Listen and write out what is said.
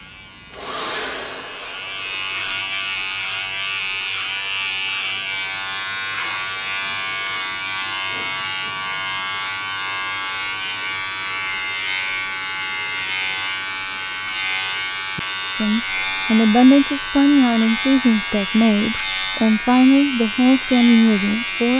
An abundance of spun yarn and seizoom stuff made, and finally the whole standing rigging, 4